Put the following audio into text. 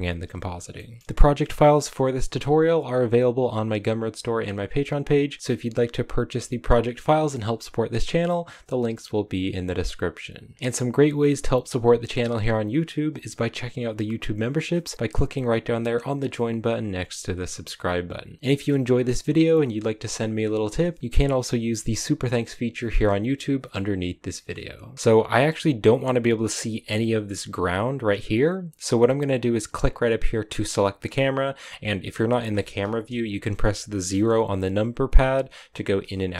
and the compositing. The project files for this tutorial are available on my Gumroad store and my Patreon page, so if you'd like to purchase the project files and help support this channel, the links will be in the description. And some great ways to help support the channel here on YouTube is by checking out the YouTube memberships by clicking right down there on the join button next to the subscribe button. And if you enjoy this video and you'd like to send me a little tip, you can also use the super thanks feature here on YouTube underneath this video. So I actually don't want to be able to see any of this ground right here. So what I'm going to do is click right up here to select the camera. And if you're not in the camera view, you can press the 0 on the number pad to go in and out